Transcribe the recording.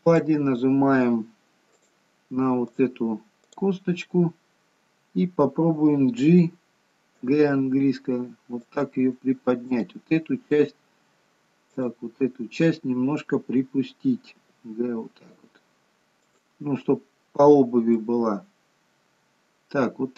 паде нажимаем на вот эту косточку и попробуем G английская, вот так ее приподнять. Вот эту часть, так, вот эту часть немножко припустить. G вот так вот. Ну, чтобы по обуви была. Так, вот